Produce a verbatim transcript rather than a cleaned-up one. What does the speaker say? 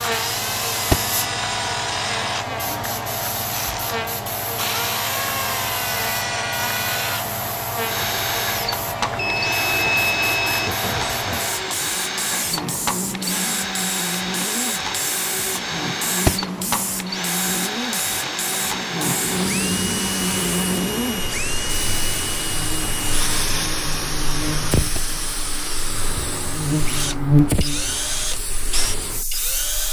(no speech)